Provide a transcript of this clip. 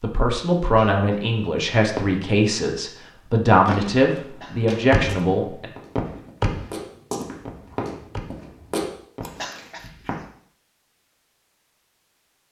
The personal pronoun in English has three cases: the nominative, the objectionable,